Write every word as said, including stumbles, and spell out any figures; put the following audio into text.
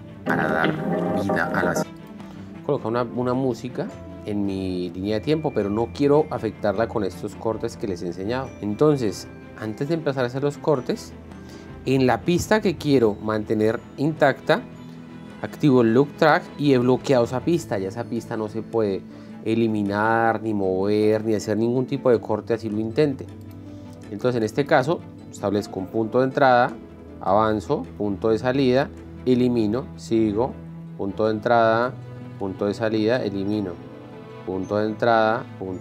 para dar vida a la cinta. Colocar una, una música en mi línea de tiempo, pero no quiero afectarla con estos cortes que les he enseñado. Entonces, antes de empezar a hacer los cortes, en la pista que quiero mantener intacta, activo el Loop Track y he bloqueado esa pista. Ya esa pista no se puede eliminar, ni mover, ni hacer ningún tipo de corte así lo intente. Entonces en este caso establezco un punto de entrada, avanzo, punto de salida, elimino, sigo, punto de entrada, punto de salida, elimino, punto de entrada, punto